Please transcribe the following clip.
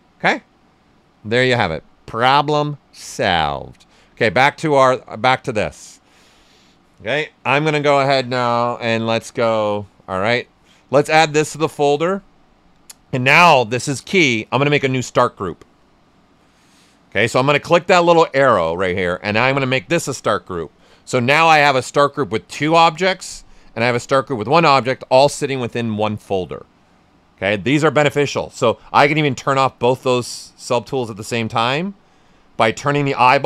Okay? There you have it. Problem solved. Okay, back to this. Okay, I'm going to go ahead now and let's go. All right, let's add this to the folder. And now this is key. I'm going to make a new start group. Okay, so I'm going to click that little arrow right here, and now I'm going to make this a start group. So now I have a start group with 2 objects, and I have a start group with 1 object, all sitting within 1 folder. Okay, these are beneficial. So I can even turn off both those subtools at the same time by turning the eyeball